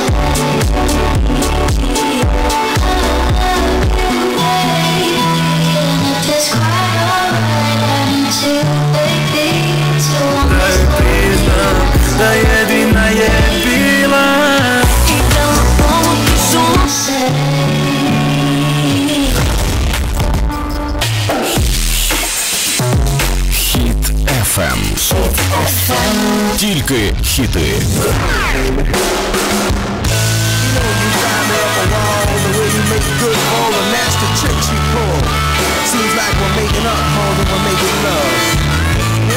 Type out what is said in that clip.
Тільки хіти. Seems like we're making up more than we're making love.